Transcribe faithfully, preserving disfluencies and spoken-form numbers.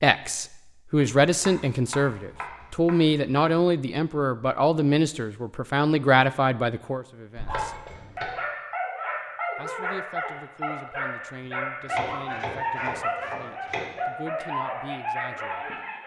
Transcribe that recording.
X, who is reticent and conservative, told me that not only the emperor but all the ministers were profoundly gratified by the course of events. As for the effect of the cruise upon the training, discipline, and effectiveness of the fleet, the good cannot be exaggerated.